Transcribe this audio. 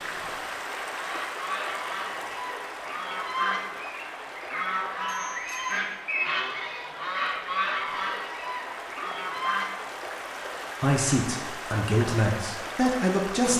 High seat and gilt legs. That I look just